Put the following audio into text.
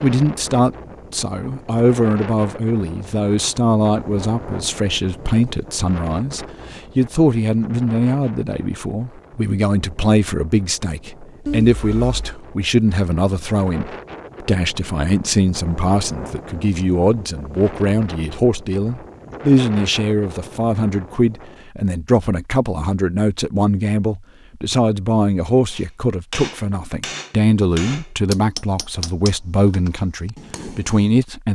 We didn't start so. Over and above early, though Starlight was up as fresh as paint at sunrise. You'd thought he hadn't ridden a yard the day before. We were going to play for a big stake, and if we lost, we shouldn't have another throw-in. Dashed if I ain't seen some parsons that could give you odds and walk round to your horse dealer, losing your share of the 500 quid and then dropping a couple of hundred notes at one gamble, besides buying a horse you could have took for nothing. Dandaloo, to the back blocks of the West Bogan country, between it and